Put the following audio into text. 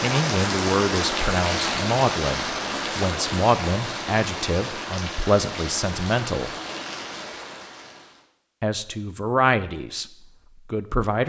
In England, the word is pronounced maudlin, whence maudlin, adjective, unpleasantly sentimental. As to varieties, good providers